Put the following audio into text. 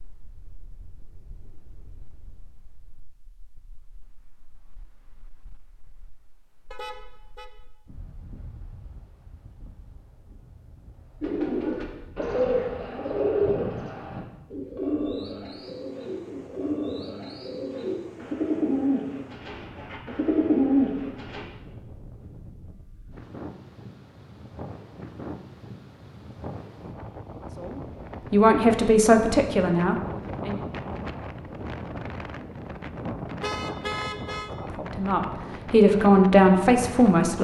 You won't have to be so particular now. Popped him up. He'd have gone down face foremost.